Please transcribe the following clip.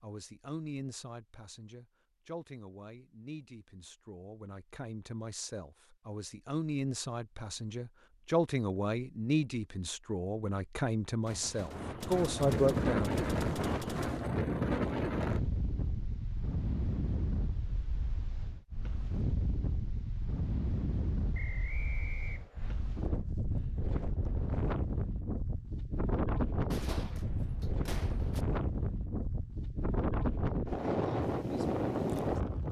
I was the only inside passenger, jolting away, knee-deep in straw when I came to myself. I was the only inside passenger, jolting away, knee-deep in straw when I came to myself. Of course I broke down.